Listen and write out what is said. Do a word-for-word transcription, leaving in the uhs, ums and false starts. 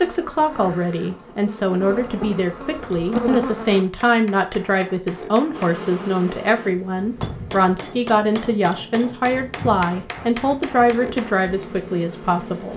six o'clock already, and so in order to be there quickly, and at the same time not to drive with his own horses known to everyone, Vronsky got into Yashvin's hired fly and told the driver to drive as quickly as possible.